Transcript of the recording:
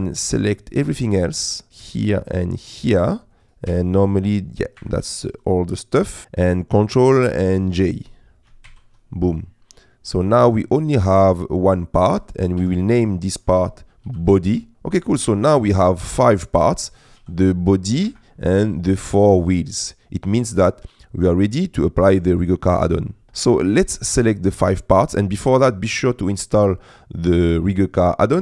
select everything else here and here. And normally, yeah, that's all the stuff. And Control and J. Boom. So now we only have one part, and we will name this part body. Okay, cool. So now we have 5 parts, the body and the 4 wheels. It means that we are ready to apply the RigorCar add-on. So let's select the 5 parts, and before that, be sure to install the RigorCar add-on.